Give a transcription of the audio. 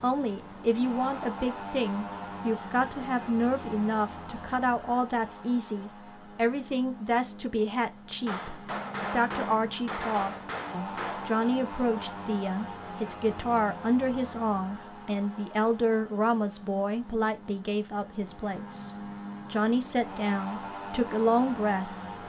Only, if you want a big thing, you've got to have nerve enough to cut out all that's easy, everything that's to be had cheap." Dr. Archie paused. Johnny approached Thea, his guitar under his arm, and the elder Rama's boy politely gave up his place. Johnny sat down, took a long breath,